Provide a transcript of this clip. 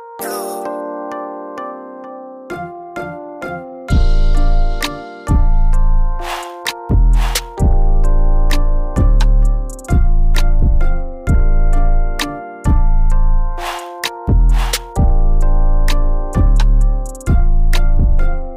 (no speech)